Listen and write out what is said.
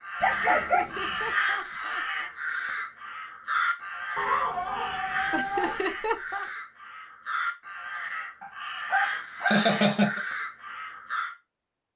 (no speech)